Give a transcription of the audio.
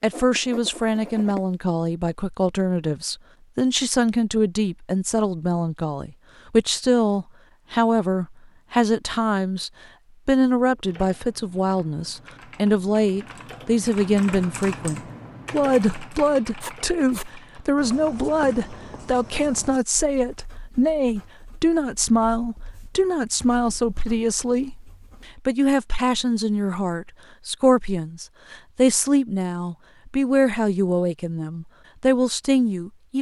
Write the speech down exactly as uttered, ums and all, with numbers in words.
At first she was frantic and melancholy by quick alternatives. Then she sunk into a deep and settled melancholy, which still, however, has at times been interrupted by fits of wildness, and of late these have again been frequent. Blood, blood, too! There is no blood! Thou canst not say it! Nay, do not smile! Do not smile so piteously! But you have passions in your heart, scorpions. They sleep now. Beware how you awaken them. They will sting you